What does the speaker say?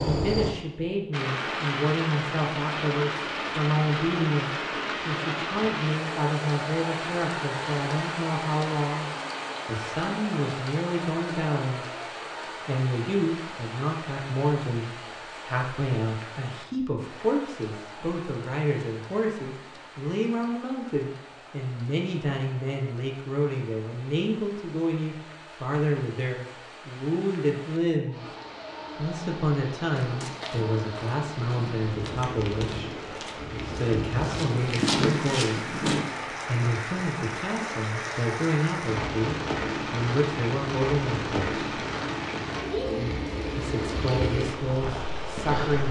did as she bade me, rewarding myself afterwards for my obedience, and she taught me out of my greater character for I don't know how long. The sun was nearly going down, and the youth had knocked back more than halfway out. A heap of corpses, both of riders and horses, lay round the mountain, and many dying men lay groaning there, unable to go any farther with their wounded limbs. Once upon a time, there was a vast mountain at the top of which stood a castle made of pure gold, and in front of the castle there grew an apple tree, on which they were holding a fight. As its gold, this gold, suffering